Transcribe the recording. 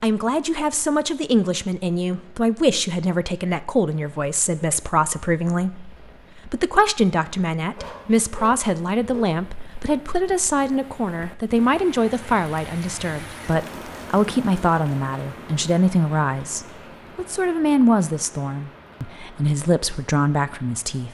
"I'm glad you have so much of the Englishman in you, though I wish you had never taken that cold in your voice," said Miss Pross approvingly. "But the question, Dr. Manette." Miss Pross had lighted the lamp, but had put it aside in a corner that they might enjoy the firelight undisturbed. "But I will keep my thought on the matter, and should anything arise. What sort of a man was this Thorn?" And his lips were drawn back from his teeth.